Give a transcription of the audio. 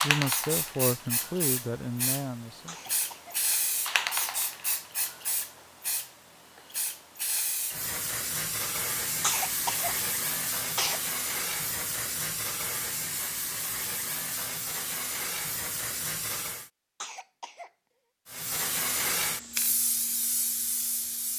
We must therefore conclude that in man